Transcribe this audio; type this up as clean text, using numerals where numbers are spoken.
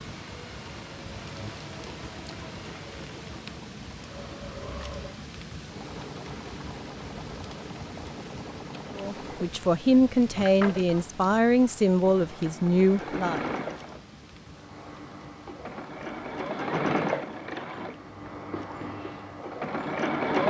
which for him contained the inspiring symbol of his new life.